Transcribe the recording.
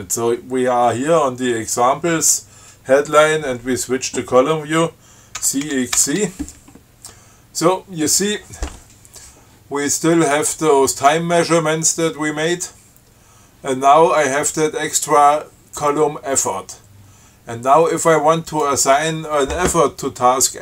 And so we are here on the examples headline and we switch to column view, CXC. So you see we still have those time measurements that we made, and now I have that extra column effort. And now if I want to assign an effort to task